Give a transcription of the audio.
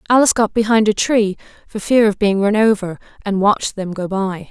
Alice got behind a tree for fear of being run over and watched them go by.